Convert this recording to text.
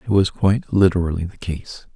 It was quite literally the case.